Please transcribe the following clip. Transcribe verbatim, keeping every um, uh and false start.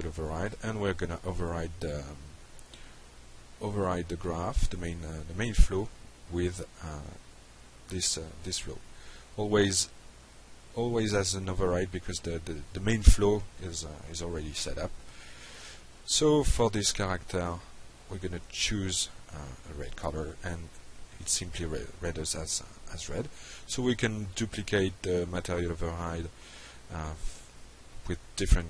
override, and we're gonna override the um, override the graph, the main uh, the main flow, with uh, this uh, this flow. Always, always as an override, because the the, the main flow is uh, is already set up. So for this character, we're gonna choose uh, a red color, and it simply re renders as uh, as red. So we can duplicate the material override uh, with different